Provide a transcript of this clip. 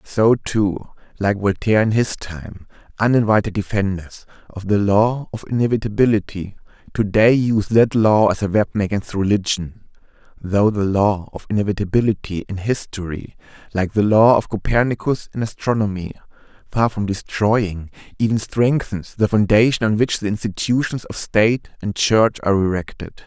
So too, like Voltaire in his time, uninvited defenders of the law of inevitability today use that law as a weapon against religion, though the law of inevitability in history, like the law of Copernicus in astronomy, far from destroying, even strengthens the foundation on which the institutions of state and church are erected.